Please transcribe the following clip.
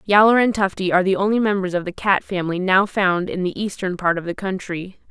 Yowler and Tufty are the only members of the cat family now found in the eastern part of the country.